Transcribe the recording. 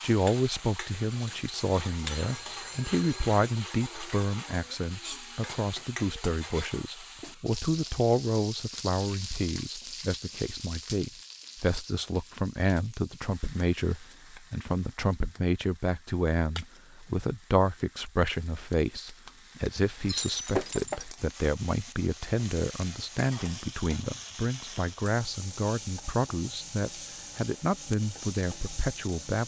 She always spoke to him when she saw him there, and he replied in deep, firm accents across the gooseberry bushes, or through the tall rows of flowering peas, as the case might be. Festus looked from Anne to the trumpet major, and from the trumpet major back to Anne, with a dark expression of face, as if he suspected that there might be a tender understanding between them, brings by grass and garden produce that, had it not been for their perpetual babbling,